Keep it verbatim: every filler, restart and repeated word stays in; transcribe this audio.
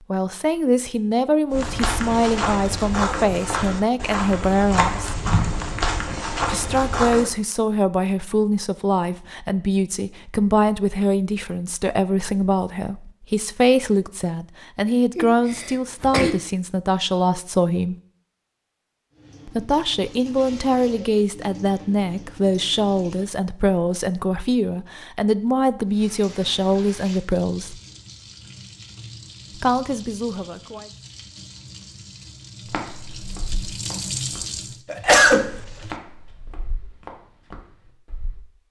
While saying this, he never removed his smiling eyes from her face, her neck and her bare arms. She struck those who saw her by her fullness of life and beauty, combined with her indifference to everything about her. His face looked sad, and he had grown still stouter since Natasha last saw him. Natasha involuntarily gazed at that neck, those shoulders and pearls and coiffure, and admired the beauty of the shoulders and the pearls. Countess Bezukhova quite...